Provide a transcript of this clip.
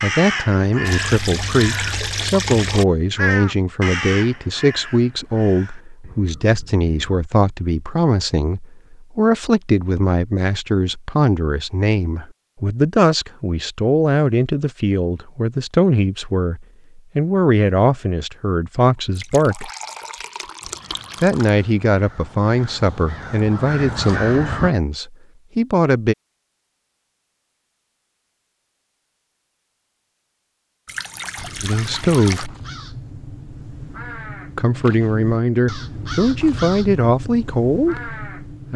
At that time, in Cripple Creek, several boys ranging from a day to 6 weeks old, whose destinies were thought to be promising, were afflicted with my master's ponderous name. With the dusk, we stole out into the field where the stone heaps were, and where we had oftenest heard foxes bark. That night he got up a fine supper and invited some old friends. He bought a big stove. Comforting reminder, don't you find it awfully cold?